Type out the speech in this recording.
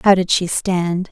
How did she stand?